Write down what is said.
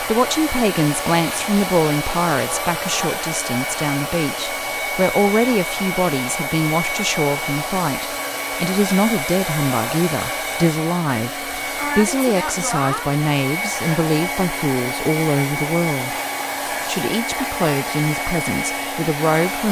The watching pagans glanced from the brawling pirates back a short distance down the beach, where already a few bodies had been washed ashore from the fight. And it is not a dead humbug either, it is alive, busily exercised by knaves and believed by fools all over the world. Should each be clothed in his presence with a robe